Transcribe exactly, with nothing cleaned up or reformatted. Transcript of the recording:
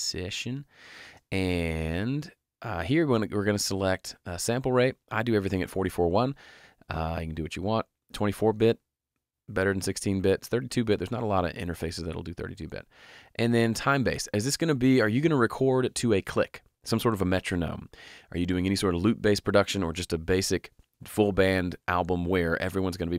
session. And uh, here we're going to select uh, sample rate. I do everything at forty-four one. Uh, you can do what you want. twenty-four bit, better than sixteen bit. thirty-two bit, there's not a lot of interfaces that'll do thirty-two bit. And then time base. Is this going to be, are you going to record to a click? Some sort of a metronome? Are you doing any sort of loop-based production or just a basic full band album where everyone's going to be